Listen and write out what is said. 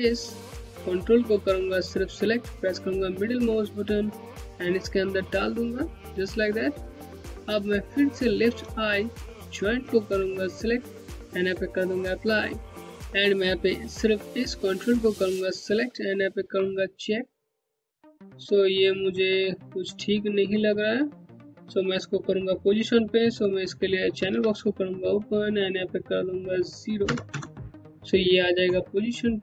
इस कंट्रोल को करूँगा सिर्फ सिलेक्ट, प्रेस करूँगा मिडिल माउस बटन एंड इसके अंदर डाल दूंगा जस्ट लाइक दैट। अब मैं फिर से लेफ्ट आई जॉइंट को करूँगा सिलेक्ट एंड यहाँ पे कर दूंगा अप्लाई एंड मैं यहाँ पे सिर्फ इस कंट्रोल को करूँगा सिलेक्ट एंड यहाँ पे करूँगा चेक। सो ये मुझे कुछ ठीक नहीं लग रहा है, सो मैं इसको करूँगा पोजीशन पे। सो मैं इसके लिए चैनल बॉक्स को करूँगा ओपन एंड यहाँ पे कर दूंगा 0। सो ये आ जाएगा पोजीशन